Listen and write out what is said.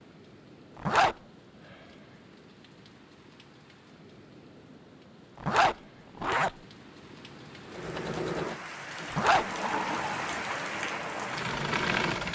(no speech)